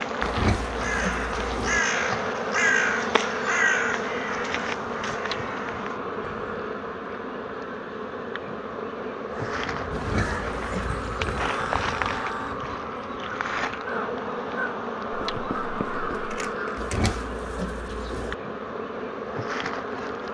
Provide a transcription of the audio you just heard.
(no speech)